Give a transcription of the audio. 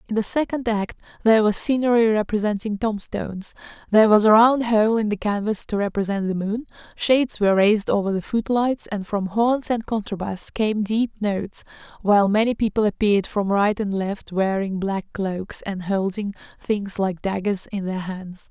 In the second act, there was scenery representing tombstones. There was a round hole in the canvas to represent the moon, shades were raised over the footlights, and from horns and contrabass came deep notes, while many people appeared from right and left wearing black cloaks and holding things like daggers in their hands.